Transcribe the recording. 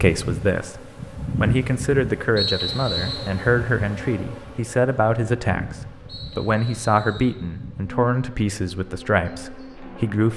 case was this. When he considered the courage of his mother, and heard her entreaty, he set about his attacks. But when he saw her beaten, and torn to pieces with the stripes, he grew